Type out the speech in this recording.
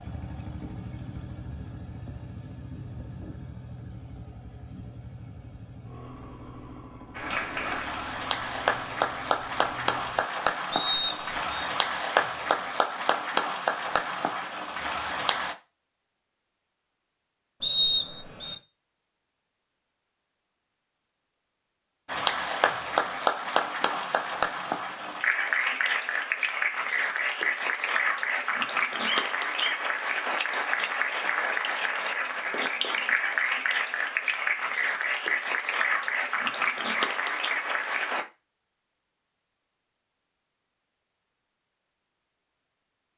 (no speech)